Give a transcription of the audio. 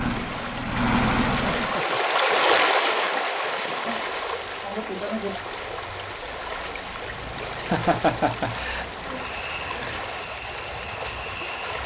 Hahaha.